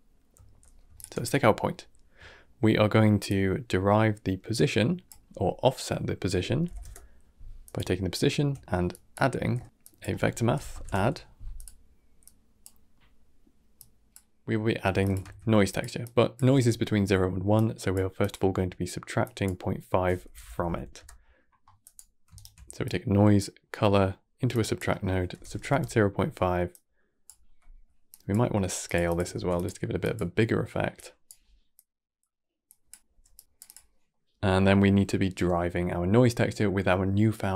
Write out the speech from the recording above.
So let's take our point. We are going to derive the position or offset the position by taking the position and adding a vector math add. We will be adding noise texture, but noise is between 0 and 1, so we are first of all going to be subtracting 0.5 from it. So we take noise color into a subtract node, subtract 0.5. We might want to scale this as well, just to give it a bit of a bigger effect. And then we need to be driving our noise texture with our newfound